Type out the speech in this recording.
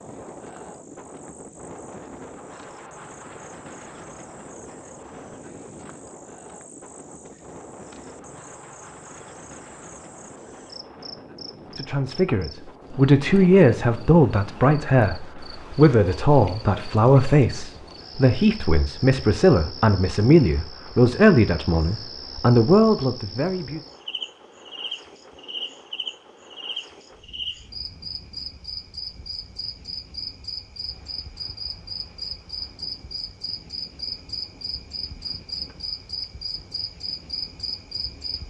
To transfigure it, would the 2 years have dulled that bright hair, withered at all that flower face? The Heath twins, Miss Priscilla and Miss Amelia, rose early that morning, and the world looked very beautiful.